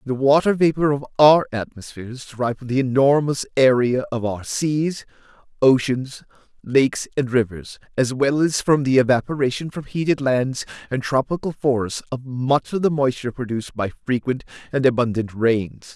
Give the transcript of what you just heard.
The water vapor of our atmosphere is derived from the enormous area of our seas, oceans, lakes, and rivers, as well as from the evaporation from heated lands and tropical forests of much of the moisture produced by frequent and abundant rains.